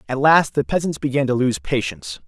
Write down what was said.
At last, the peasants began to lose patience.